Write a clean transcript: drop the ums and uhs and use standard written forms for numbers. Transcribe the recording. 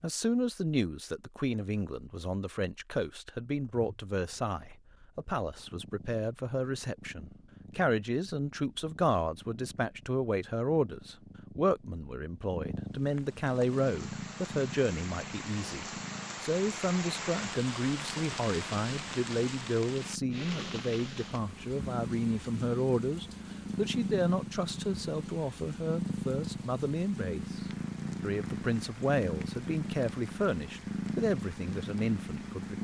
As soon as the news that the Queen of England was on the French coast had been brought to Versailles, a palace was prepared for her reception. Carriages and troops of guards were dispatched to await her orders. Workmen were employed to mend the Calais road, that her journey might be easy. So thunderstruck and grievously horrified did Lady Dilworth seem at the vague departure of Irene from her orders, that she dare not trust herself to offer her the first motherly embrace. The of the Prince of Wales had been carefully furnished with everything that an infant could require.